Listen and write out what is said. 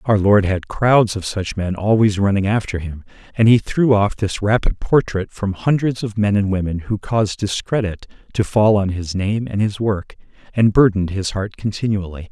Our Lord had crowds of such men always running after him, and he threw off this rapid portrait from hundreds of men and women who caused discredit to fall on his name and his work, and burdened his heart continually.